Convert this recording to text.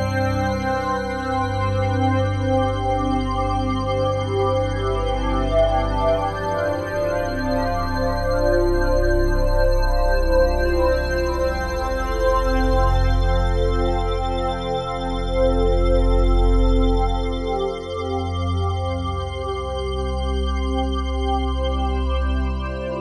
(no speech)